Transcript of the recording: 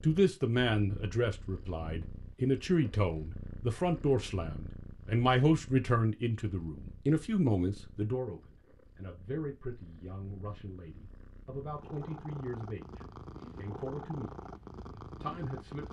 To this the man addressed replied, in a cheery tone. The front door slammed, and my host returned into the room. In a few moments, the door opened, and a very pretty young Russian lady of about 23 years of age came forward to meet me. Time had slipped